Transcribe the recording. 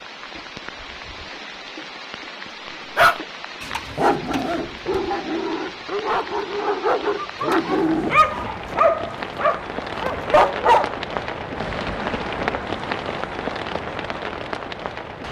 (no speech)